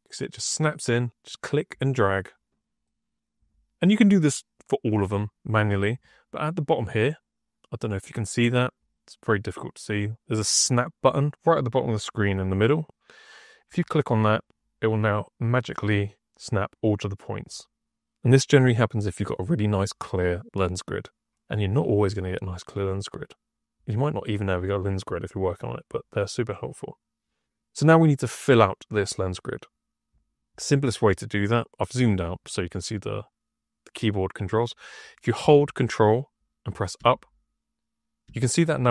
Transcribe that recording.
because it just snaps in, just click and drag. And you can do this for all of them manually, but at the bottom here, I don't know if you can see that. It's very difficult to see. There's a snap button right at the bottom of the screen in the middle. If you click on that, it will now magically snap all to the points. And this generally happens if you've got a really nice clear lens grid. And you're not always going to get a nice clear lens grid. You might not even ever get a lens grid if you're working on it, but they're super helpful. So now we need to fill out this lens grid. The simplest way to do that, I've zoomed out so you can see the keyboard controls. If you hold Control and press up, you can see that now